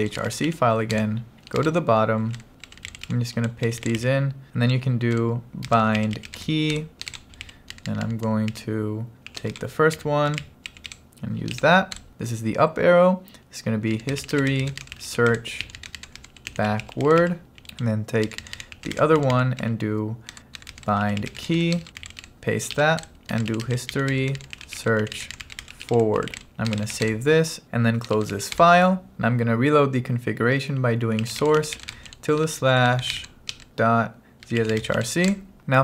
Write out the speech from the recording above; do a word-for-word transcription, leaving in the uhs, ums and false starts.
H R C file again, go to the bottom. I'm just going to paste these in, and then you can do bind key, and I'm going to take the first one and use that. This is the up arrow. It's going to be history search backward, and then take the other one and do bind key, paste that, and do history search forward. I'm going to save this and then close this file, and I'm going to reload the configuration by doing source tilde slash dot Z as H R C.